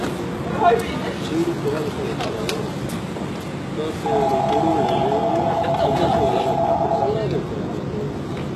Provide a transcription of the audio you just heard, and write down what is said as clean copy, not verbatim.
(no speech)